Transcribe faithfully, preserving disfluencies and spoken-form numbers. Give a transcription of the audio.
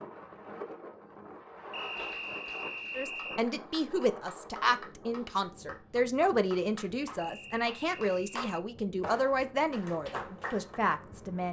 And it behooveth us to act in concert. There's nobody to introduce us, and I can't really see how we can do otherwise than ignore them. Push facts, demand